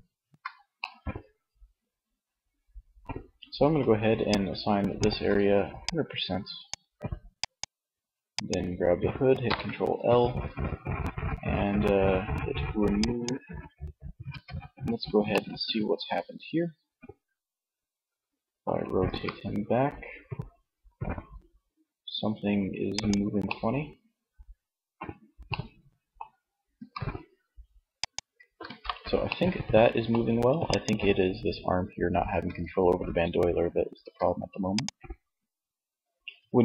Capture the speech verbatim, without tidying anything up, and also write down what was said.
So I'm going to go ahead and assign this area one hundred percent. Then grab the hood, hit control L, and uh, hit remove. And let's go ahead and see what's happened here. If I rotate him back, something is moving funny. So I think that is moving well. I think it is this arm here not having control over the bandolier that is the problem at the moment.